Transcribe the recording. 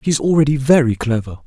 He's already very clever.